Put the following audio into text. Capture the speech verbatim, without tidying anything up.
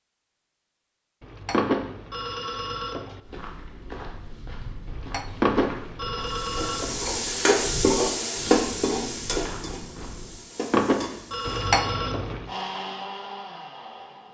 (no speech)